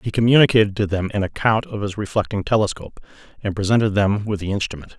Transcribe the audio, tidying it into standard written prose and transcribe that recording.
He communicated to them an account of his reflecting telescope and presented them with the instrument.